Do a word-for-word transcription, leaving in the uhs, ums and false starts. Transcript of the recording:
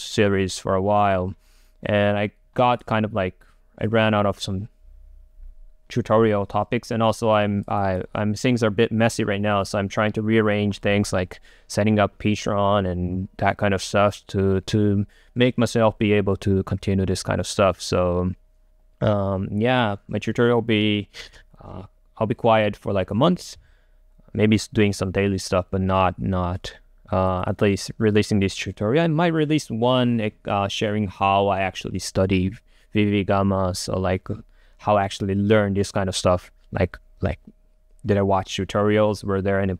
series for a while, and I got kind of like, I ran out of some tutorial topics, and also I'm I, I'm things are a bit messy right now, so I'm trying to rearrange things like setting up Patreon and that kind of stuff to to make myself be able to continue this kind of stuff. So um, yeah, my tutorial will be uh, I'll be quiet for like a month, maybe doing some daily stuff, but not not uh, at least releasing this tutorial. I might release one uh, sharing how I actually study V V Gamma, so like how I actually learn this kind of stuff. Like, like did I watch tutorials? Were there any